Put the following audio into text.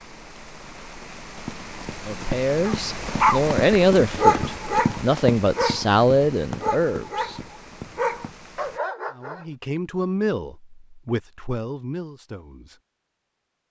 or pears, nor any other fruit. Nothing but salad and herbs. Now he came to a mill with 12 millstones.